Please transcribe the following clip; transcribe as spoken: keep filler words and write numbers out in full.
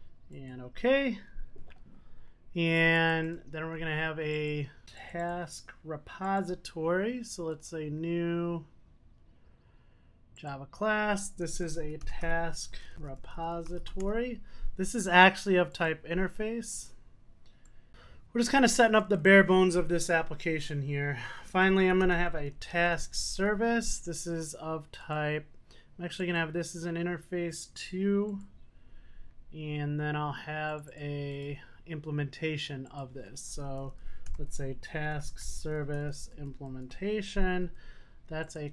And okay. And then we're going to have a task repository. So let's say new Java class. This is a task repository. This is actually of type interface. We're just kind of setting up the bare bones of this application here. Finally, I'm going to have a task service. This is of type, I'm actually going to have this as an interface too. And then I'll have a implementation of this. So let's say task service implementation. That's a